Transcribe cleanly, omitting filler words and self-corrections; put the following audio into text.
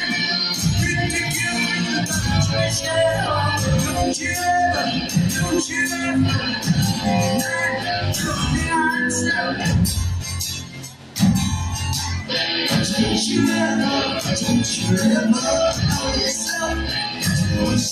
(no speech)